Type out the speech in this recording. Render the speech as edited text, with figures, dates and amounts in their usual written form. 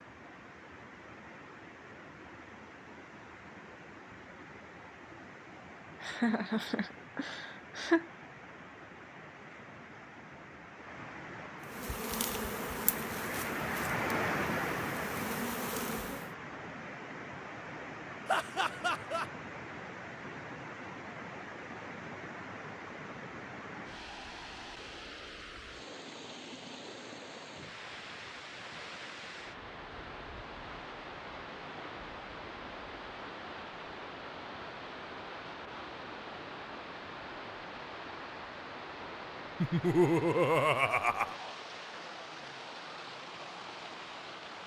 (no speech)